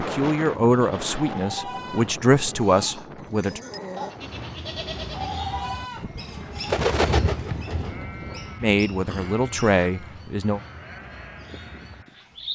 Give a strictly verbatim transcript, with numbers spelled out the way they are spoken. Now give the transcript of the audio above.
peculiar odor of sweetness which drifts to us with a maid with her little tray is no